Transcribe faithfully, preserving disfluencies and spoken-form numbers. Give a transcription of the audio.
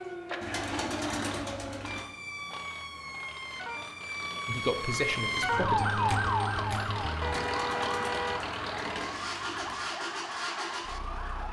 He got possession of his property.